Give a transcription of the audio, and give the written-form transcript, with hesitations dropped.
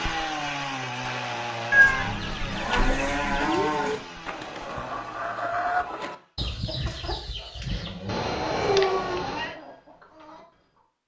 (no speech)